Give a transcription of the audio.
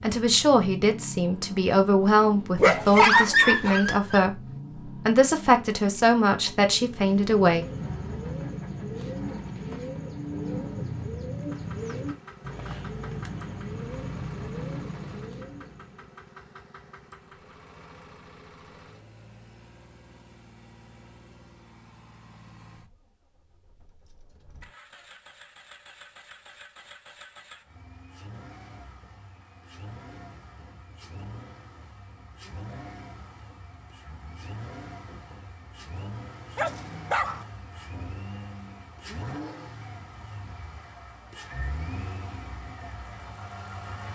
and to be sure he did seem to be overwhelmed with the thought of this treatment of her, and this affected her so much that she fainted away.